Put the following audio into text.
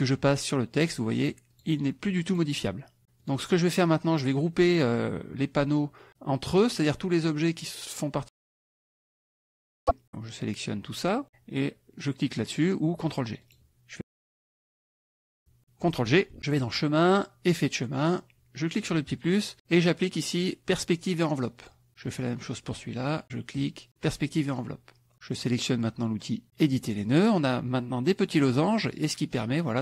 que je passe sur le texte, vous voyez, il n'est plus du tout modifiable. Donc ce que je vais faire maintenant, je vais grouper les panneaux entre eux, c'est-à-dire tous les objets qui font partie. Donc je sélectionne tout ça, et je clique là-dessus, ou CTRL-G. CTRL-G, je vais dans chemin, effet de chemin, je clique sur le petit plus, et j'applique ici perspective et enveloppe. Je fais la même chose pour celui-là, je clique perspective et enveloppe. Je sélectionne maintenant l'outil éditer les nœuds, on a maintenant des petits losanges, et ce qui permet, voilà,